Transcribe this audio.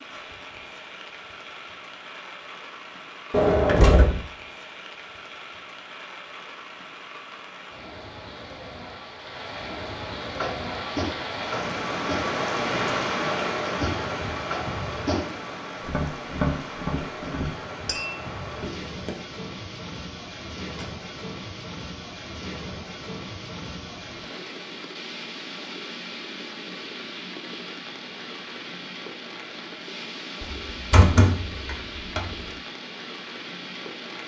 (no speech)